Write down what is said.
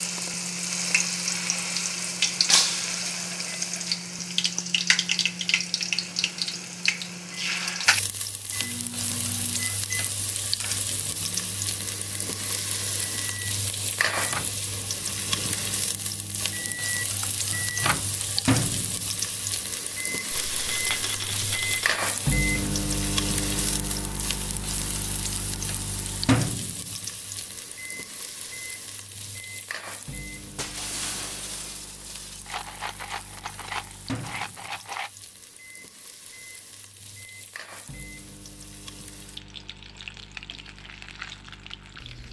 (no speech)